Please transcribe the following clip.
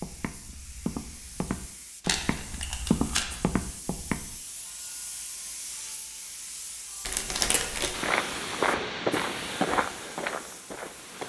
(no speech)